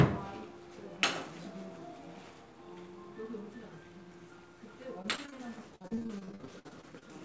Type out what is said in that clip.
(no speech)